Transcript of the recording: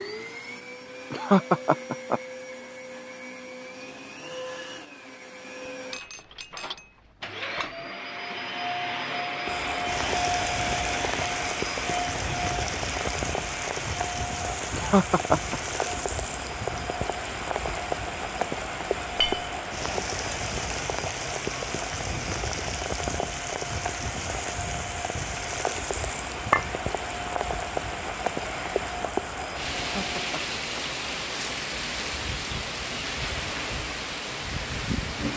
(no speech)